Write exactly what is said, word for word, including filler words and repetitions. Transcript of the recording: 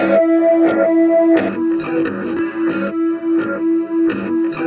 (no speech)